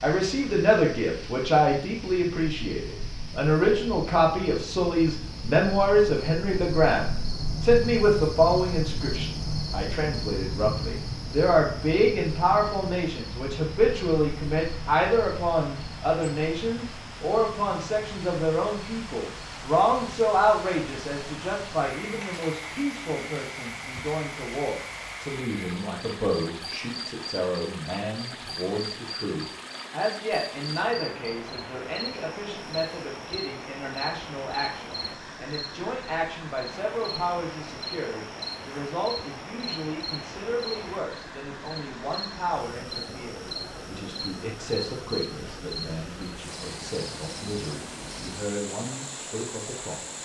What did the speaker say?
I received another gift, which I deeply appreciated. An original copy of Sully's Memoirs of Henry the Grand, sent me with the following inscription. I translated roughly. There are big and powerful nations which habitually commit either upon other nations or upon sections of their own people wrongs so outrageous as to justify even the most peaceful persons from going to war. Saluting like a bow shoots its arrow man towards the true. As yet, in neither case is there any efficient method of getting international action, and if joint action by several powers is secured, the result is usually considerably worse than if only one power interferes. It is through excess of greatness that man reaches excess of misery. You heard one stroke of the clock.